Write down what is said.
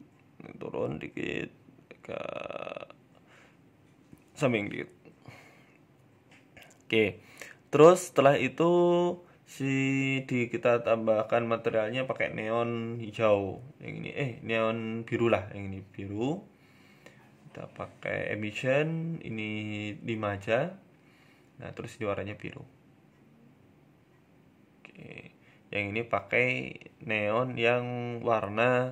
turun dikit ke samping dikit. Oke, terus setelah itu kita tambahkan materialnya pakai neon hijau yang ini, neon biru lah, yang ini biru. Kita pakai emission ini 5 aja. Nah, terus ini warnanya biru. Oke, yang ini pakai neon yang warna